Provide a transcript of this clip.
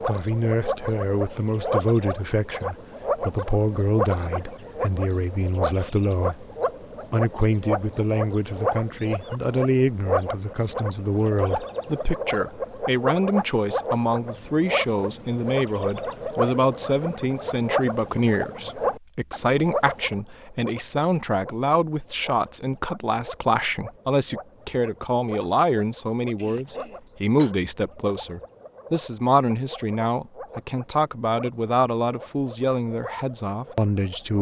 Fluffy nursed her with the most devoted affection, but the poor girl died, and the Arabian was left alone. Unacquainted with the language of the country, and utterly ignorant of the customs of the world. The picture, a random choice among the 3 shows in the neighborhood, was about 17th century buccaneers. Exciting action and a soundtrack loud with shots and cutlass clashing. Unless you care to call me a liar in so many words. He moved a step closer. This is modern history now. I can't talk about it without a lot of fools yelling their heads off. Bondage to